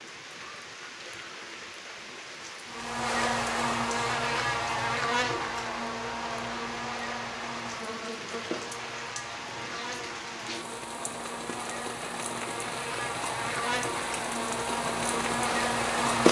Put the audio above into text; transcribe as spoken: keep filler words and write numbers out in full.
(no speech)